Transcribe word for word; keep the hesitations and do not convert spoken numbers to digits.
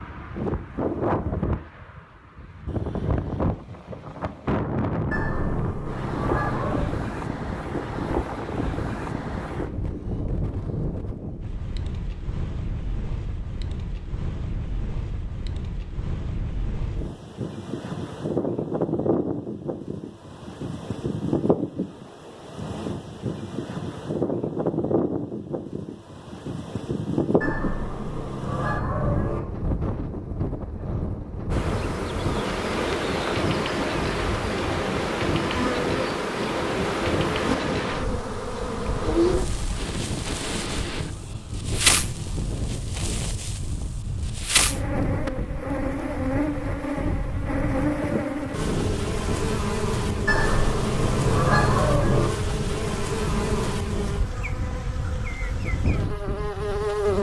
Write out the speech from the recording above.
(no speech)